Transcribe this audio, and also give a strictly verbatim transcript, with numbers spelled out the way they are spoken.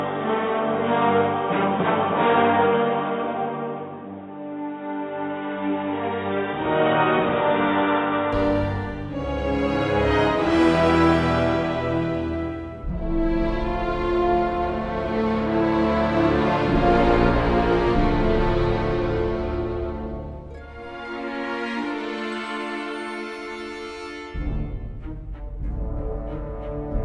(no speech)